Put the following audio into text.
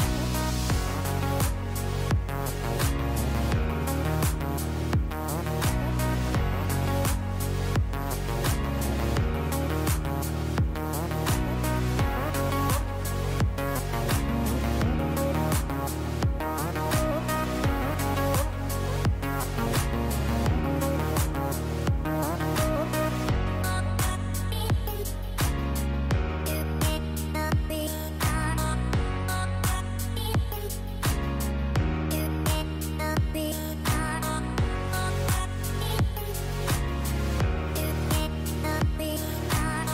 (no speech)